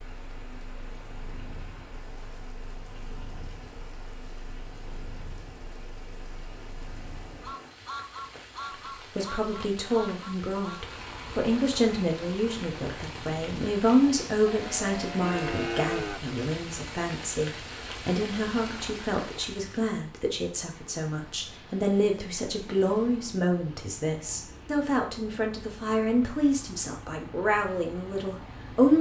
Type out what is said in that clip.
Was probably tall and broad, for English gentlemen were usually built that way, and Yvonne's over-excited mind went galloping on the wings of fancy, and in her heart she felt that she was glad that she had suffered so much, and then lived through such a glorious moment as this. He held himself out in front of the fire and pleased himself by growling a little, only